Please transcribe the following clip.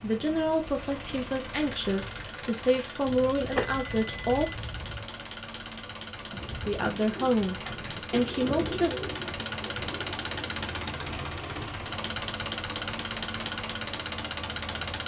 The general professed himself anxious to save from ruin and outrage all the other homes, and he most